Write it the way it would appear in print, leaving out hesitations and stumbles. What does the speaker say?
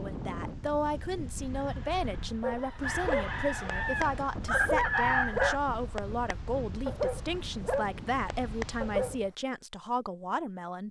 with that, though I couldn't see no advantage in my representing a prisoner if I got to sit down and chaw over a lot of gold leaf distinctions like that every time I see a chance to hog a watermelon.